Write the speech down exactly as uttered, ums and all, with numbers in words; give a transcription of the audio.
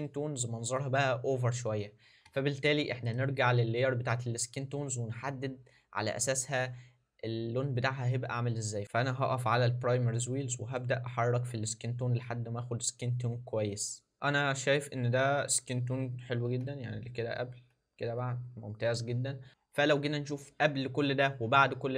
تونز منظرها بقى اوفر شويه، فبالتالي احنا نرجع لللاير بتاعت السكين تونز ونحدد على اساسها اللون بتاعها هيبقى عامل ازاي. فانا هقف على البرايمرز ويلز وهبدا احرك في السكين تون لحد ما اخد سكين تون كويس. انا شايف ان ده سكين تون حلو جدا، يعني اللي كده قبل كده بعد ممتاز جدا. فلو جينا نشوف قبل كل ده وبعد كل